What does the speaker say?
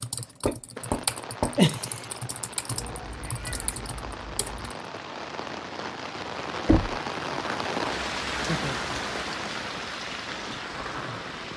(no speech)